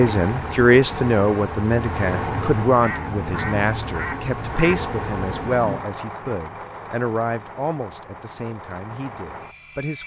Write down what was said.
Brazen, curious to know what the mendicant could want with his master, kept pace with him as well as he could, and arrived almost at the same time he did. But his